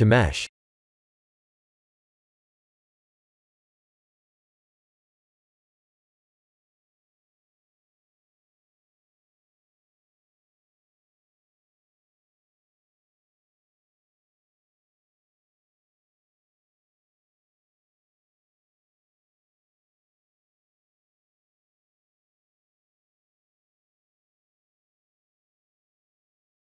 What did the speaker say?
to mesh.